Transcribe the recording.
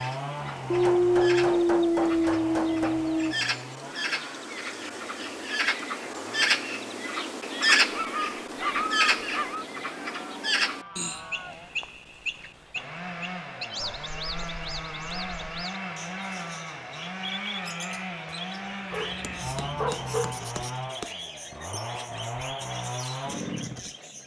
(no speech)